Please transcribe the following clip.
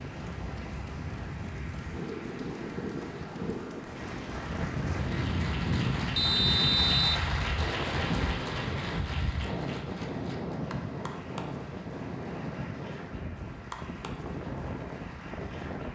(no speech)